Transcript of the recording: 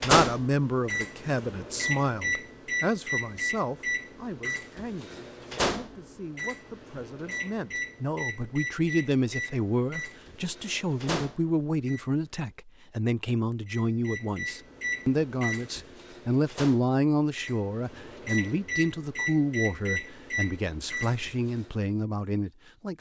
Not a member of the cabinet smiled. As for myself, I was angry. I wanted to see what the president meant. No, but we treated them as if they were, just to show them that we were waiting for an attack, and then came on to join you at once. In their garments, and left them lying on the shore, and leaped into the cool water, and began splashing and playing about in it like